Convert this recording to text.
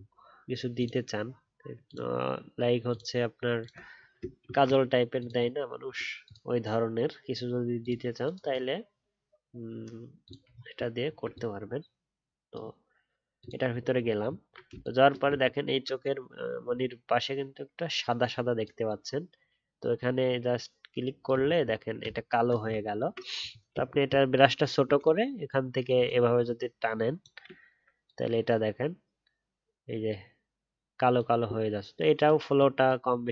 কিছু দিতে চান, লাইক হচ্ছে আপনার কাজল টাইপের দেয় না মানুষ, ওই ধরনের কিছু যদি দিতে চান তাইলে এটা দিয়ে করতে পারবেন। তো এটার ভিতরে গেলাম, তো যাওয়ার পরে দেখেন এই চোখের মনির পাশে কিন্তু একটা সাদা সাদা দেখতে পাচ্ছেন, তো এখানে জাস্ট ক্লিক করলে দেখেন এটা কালো হয়ে গেল। তো আপনি এটা ব্রাশটা ছোট করে এখান থেকে এভাবে যদি টানেন তাহলে এটা দেখেন এই যে কালো কালো হয়ে যাচ্ছে। তো এটাও ফ্লোটা কম